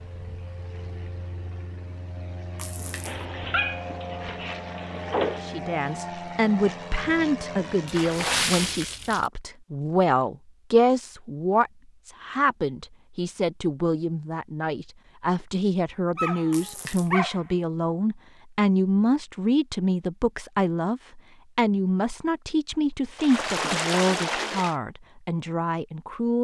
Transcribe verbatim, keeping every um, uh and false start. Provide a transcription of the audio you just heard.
She danced and would pant a good deal when she stopped. "Well, guess what's happened," he said to William that night after he had heard the news. "Soon we shall be alone, and you must read to me the books I love, and you must not teach me to think that the world is hard and dry and cruel.